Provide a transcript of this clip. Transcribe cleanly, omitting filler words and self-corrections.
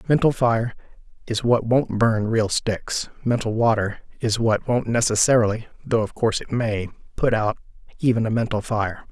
Mental fire is what won't burn real sticks. Mental water is what won't necessarily, though of course it may, put out even a mental fire.